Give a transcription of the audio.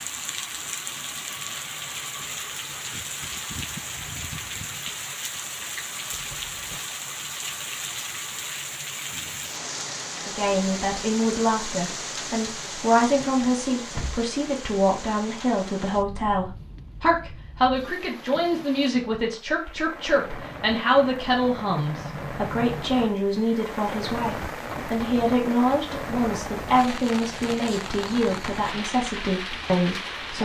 Again, with that inward laughter, and, rising from her seat, proceeded to walk down the hill to the hotel. Hark! How the cricket joins the music with its chirp, chirp, chirp, and how the kettle hums. A great change was needed for his wife, and he had acknowledged at once that everything must be made to yield to that necessity.